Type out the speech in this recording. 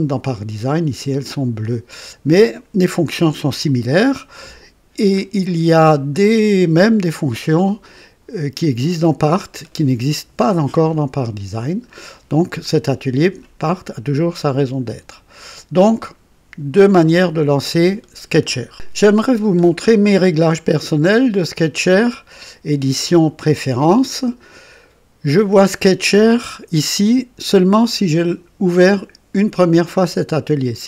Dans Power Design, ici, elles sont bleues. Mais les fonctions sont similaires et il y a même des fonctions qui existent dans Part, qui n'existent pas encore dans Power Design. Donc cet atelier Part a toujours sa raison d'être. Donc, deux manières de lancer Sketcher. J'aimerais vous montrer mes réglages personnels de Sketcher, édition préférence. Je vois Sketcher ici seulement si j'ai ouvert une première fois cet atelier-ci.